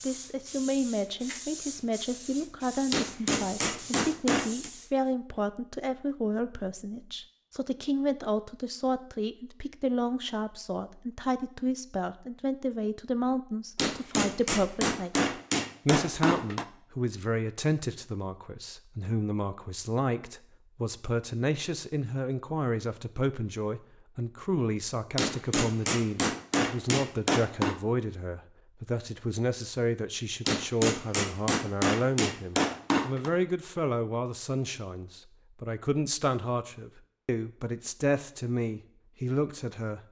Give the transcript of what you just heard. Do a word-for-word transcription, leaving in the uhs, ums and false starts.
This, as you may imagine, made his majesty look rather undignified, and dignity is very important to every royal personage. So the king went out to the sword tree and picked a long sharp sword and tied it to his belt and went away to the mountains to fight the purple dragon. Missus Houghton, who was very attentive to the Marquis, and whom the Marquis liked, was pertinacious in her inquiries after Popenjoy, and cruelly sarcastic upon the Dean. It was not that Jack had avoided her, but that it was necessary that she should be sure of having half an hour alone with him. I'm a very good fellow while the sun shines, but I couldn't stand hardship. But it's death to me. He looked at her,